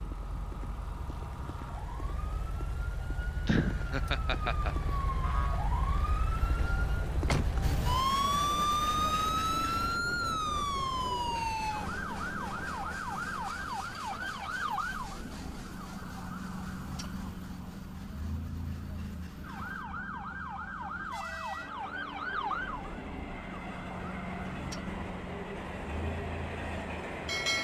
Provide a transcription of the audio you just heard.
(no speech)